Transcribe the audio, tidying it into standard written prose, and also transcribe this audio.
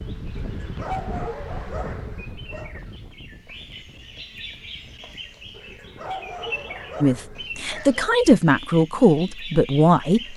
With the kind of mackerel called, but why,